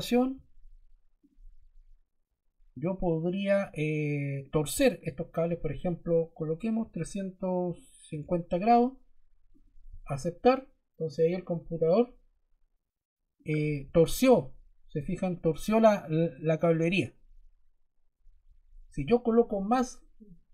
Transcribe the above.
yo podría torcer estos cables. Por ejemplo, coloquemos 350 grados, aceptar. Entonces ahí el computador torció, se fijan, torció la cablería. Si yo coloco más